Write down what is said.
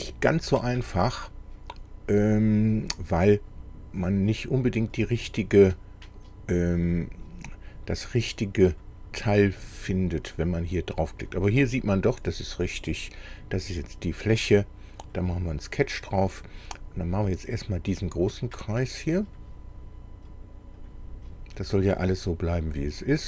nicht ganz so einfach, weil man nicht unbedingt das richtige Teil findet, wenn man hier draufklickt. Aber hier sieht man doch, das ist richtig. Das ist jetzt die Fläche. Da machen wir einen Sketch drauf. Und dann machen wir jetzt erstmal diesen großen Kreis hier. Das soll ja alles so bleiben, wie es ist.